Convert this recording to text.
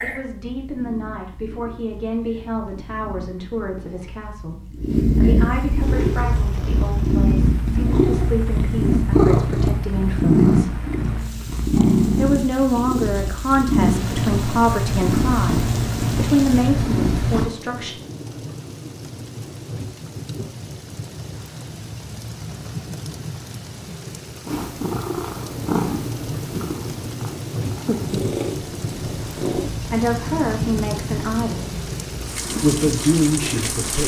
It was deep in the night before he again beheld the towers and turrets of his castle, and the ivy-covered fragments of the old place seemed to sleep in peace under its protecting influence. There was no longer a contest between poverty and crime, between the maintenance or destruction. And of her he makes an idol. With a doom she prepared.